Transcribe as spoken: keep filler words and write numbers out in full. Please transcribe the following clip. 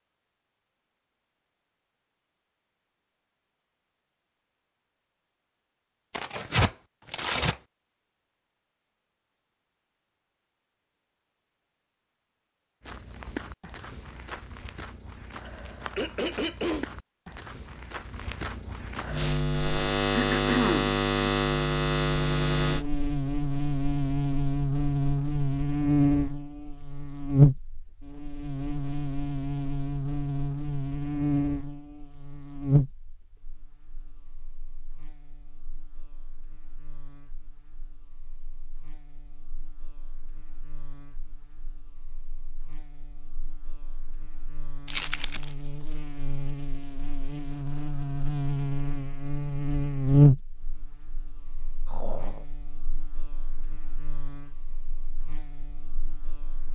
(no speech)